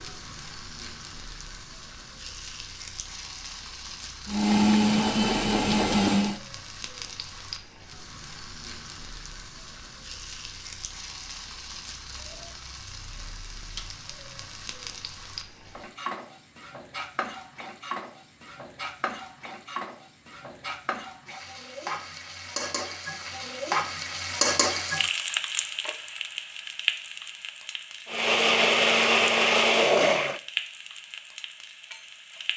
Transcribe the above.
(no speech)